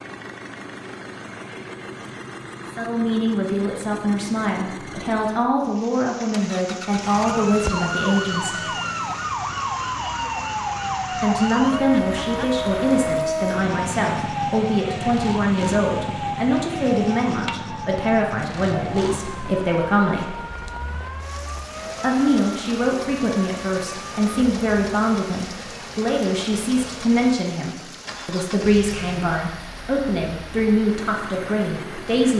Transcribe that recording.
Subtle meaning revealed itself in her smile. It held all the lore of womanhood and all the wisdom of the ages. And none of them more sheepish or innocent than I myself, albeit 21 years old, and not afraid of men much, but terrified of women at least, if they were comely. Of Neil she wrote frequently at first, and seemed very fond of him. Later she ceased to mention him, as the breeze came by, opening through new tuft of green, daisy